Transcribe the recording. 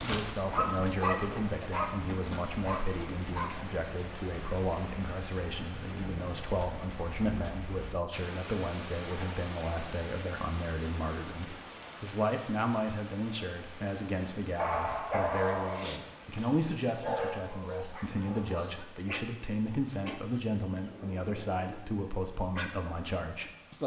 It was felt that no jury could convict him, and he was much more pitied in being subjected to a prolonged incarceration than even those 12 unfortunate men who had felt sure that the Wednesday would have been the last day of their unmerited martyrdom. His life now might have been insured as against the gallows at a very low rate. "I can only suggest, Mr. Chaffanbrass," continued the judge, "that you should obtain the consent of the gentlemen on the other side to a postponement of my charge."